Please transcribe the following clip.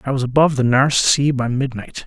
I was above the Nares Sea by midnight.